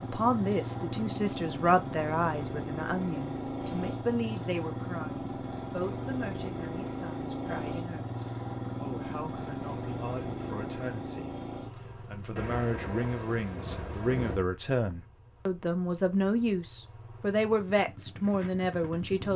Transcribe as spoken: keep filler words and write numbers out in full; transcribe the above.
Upon this the two sisters rubbed their eyes with an onion to make believe they were crying. Both the merchant and his sons cried in earnest. "Oh, how can I not be ardent for eternity, and for the marriage ring of rings, the ring of the return?" Them was of no use, for they were vexed more than ever when she told